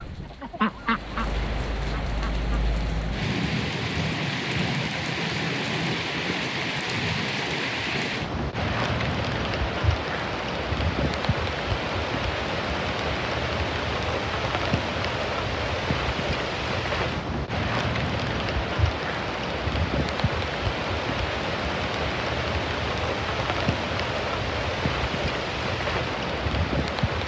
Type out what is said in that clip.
(no speech)